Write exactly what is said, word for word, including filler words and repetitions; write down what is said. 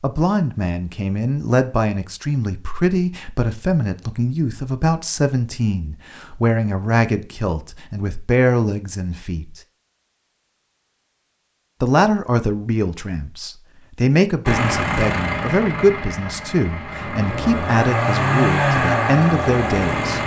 A blind man came in, led by an extremely pretty but effeminate-looking youth of about seventeen, wearing a ragged kilt and with bare legs and feet. The latter are the real tramps. They make a business of begging, a very good business too, and keep at it as a rule to the end of their days.